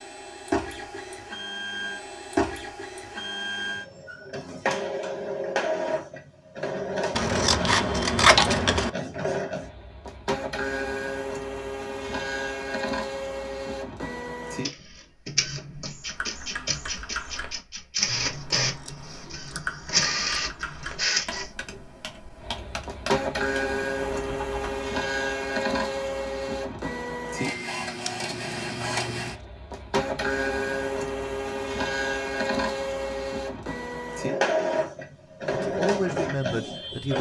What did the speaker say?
Always remembered that he